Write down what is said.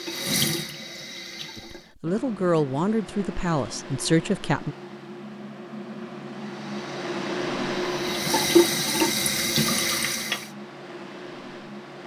The little girl wandered through the palace in search of Captain.